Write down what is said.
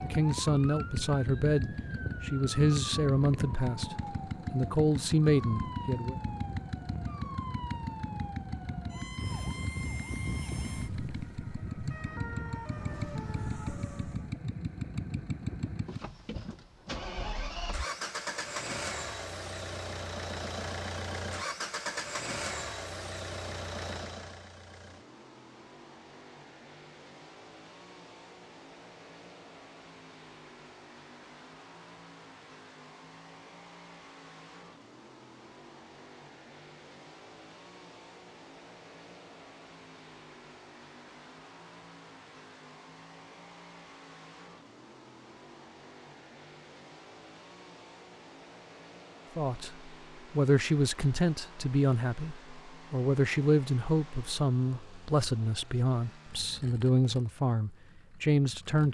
The king's son knelt beside her bed. She was his ere a month had passed, and the cold sea maiden he had wed. Thought whether she was content to be unhappy, or whether she lived in hope of some blessedness beyond. In the doings on the farm, James turned